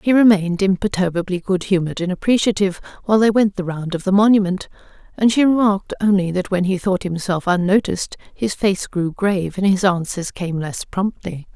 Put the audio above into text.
He remained imperturbably good-humoured and appreciative while they went the round of the monument, and she remarked only that when he thought himself unnoticed, his face grew grave and his answers came less promptly.